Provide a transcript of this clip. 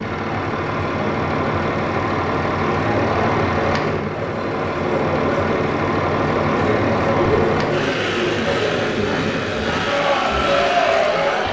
(no speech)